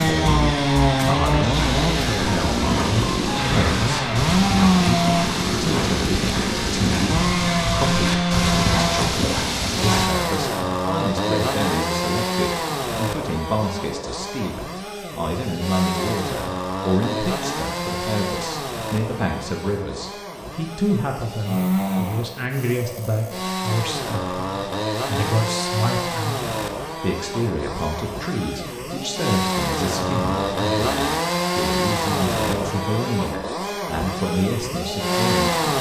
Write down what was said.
Baskets to steal at, either in running water or in pitchstones for the purpose, near the banks of rivers. He too had a he was angriest by horse and the gods smite anger. The exterior part of trees, which serves them as a skin and blood, and for the esters of